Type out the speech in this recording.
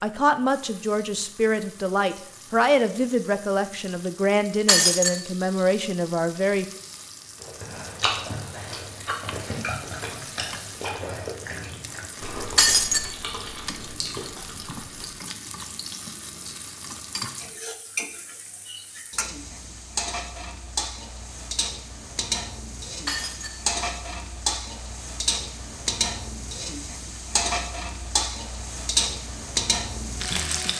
I caught much of George's spirit of delight, for I had a vivid recollection of the grand dinner given in commemoration of our very...